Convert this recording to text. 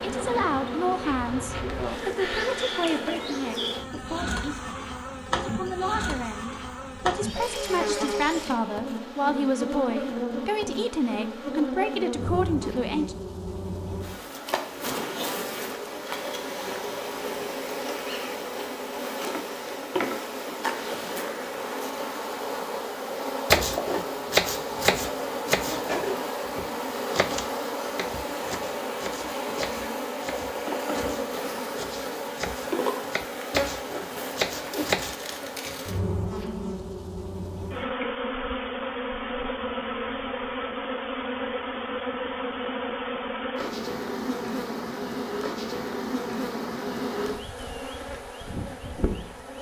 It is allowed no hands, but the primitive way of breaking it is on the larger end. But His Present Majesty's grandfather, while he was a boy, going to eat an egg and break it according to the ancient.